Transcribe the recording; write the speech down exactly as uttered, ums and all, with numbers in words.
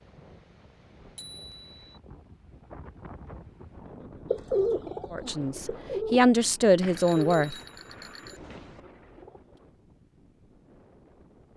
Fortunes. He understood his own worth.